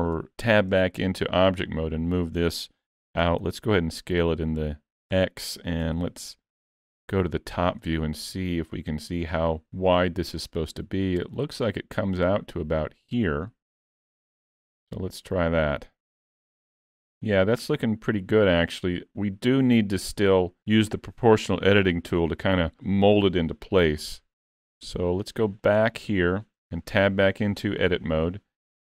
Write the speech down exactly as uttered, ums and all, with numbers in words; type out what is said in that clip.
or tab back into object mode and move this out. Let's go ahead and scale it in the X, and let's go to the top view and see if we can see how wide this is supposed to be. It looks like it comes out to about here. So let's try that. Yeah, that's looking pretty good, actually. We do need to still use the proportional editing tool to kind of mold it into place. So let's go back here and tab back into edit mode.